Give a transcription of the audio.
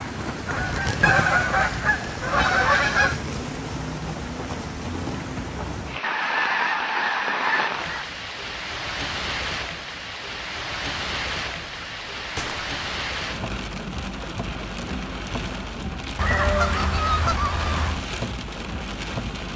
(no speech)